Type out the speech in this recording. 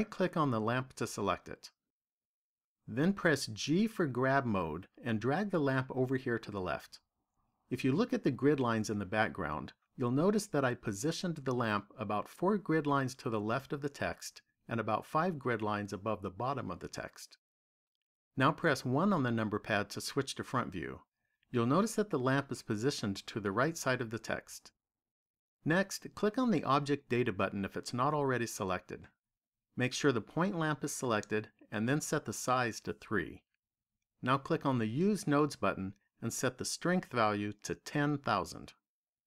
Right-click on the lamp to select it. Then press G for grab mode and drag the lamp over here to the left. If you look at the grid lines in the background, you'll notice that I positioned the lamp about 4 grid lines to the left of the text and about 5 grid lines above the bottom of the text. Now press 1 on the number pad to switch to front view. You'll notice that the lamp is positioned to the right side of the text. Next, click on the Object Data button if it's not already selected. Make sure the point lamp is selected and then set the size to 3. Now click on the Use Nodes button and set the strength value to 10,000.